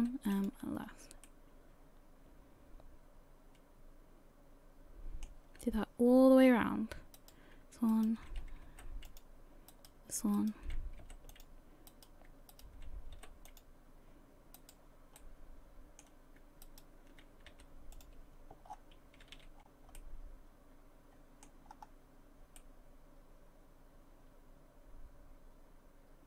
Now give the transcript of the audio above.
Alas. Do that all the way around. This one. This one.